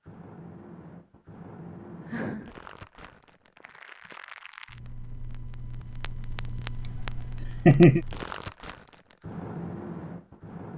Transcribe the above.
(no speech)